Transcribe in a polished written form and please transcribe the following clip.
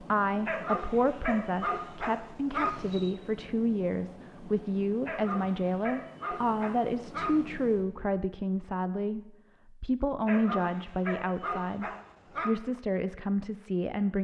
I, a poor princess, kept in captivity for 2 years, with you as my jailer? Ah, that is too true, cried the king sadly. People only judge by the outside. Your sister is come to see and bring